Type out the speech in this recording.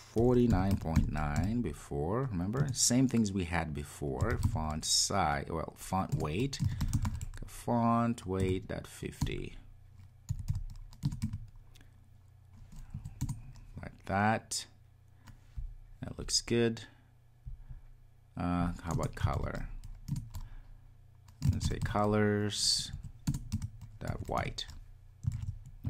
49.9 before, remember? Same things we had before. Font size, well, font weight. Font weight at 50. Like that. That looks good. How about color? Let's say colors that white.